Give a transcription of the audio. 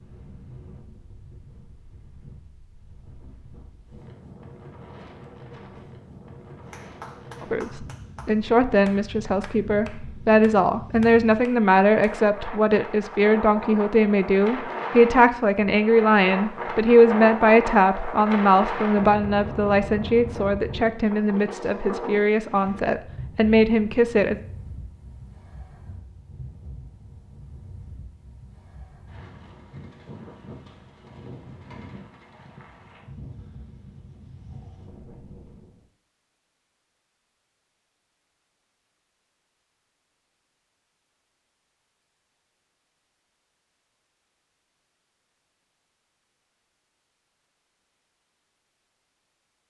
In short then, Mistress Housekeeper, that is all, and there is nothing the matter except what it is feared Don Quixote may do. He attacked like an angry lion, but he was met by a tap on the mouth from the button of the licentiate sword that checked him in the midst of his furious onset, and made him kiss it.